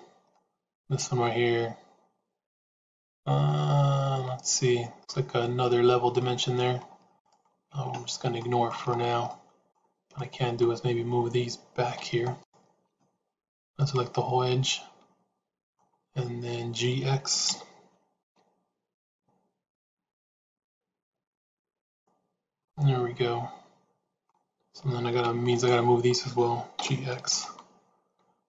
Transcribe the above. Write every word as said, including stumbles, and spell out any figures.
This one right here. Uh, let's see. Looks like another level dimension there. Oh, I'm just going to ignore it for now. What I can do is maybe move these back here. That's like the whole edge. And then G X. There we go. So then I gotta means I gotta move these as well. G X.